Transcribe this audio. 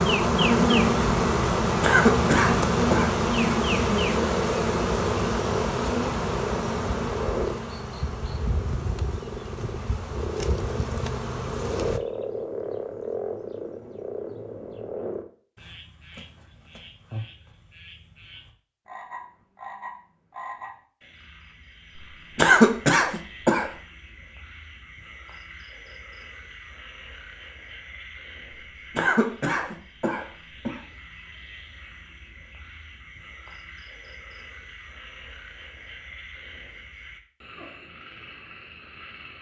(no speech)